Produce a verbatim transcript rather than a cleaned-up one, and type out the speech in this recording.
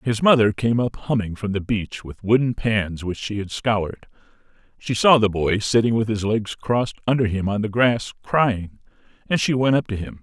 His mother came up humming from the beach with wooden pans which she had scoured. She saw the boy sitting with his legs crossed under him on the grass, crying, and she went up to him.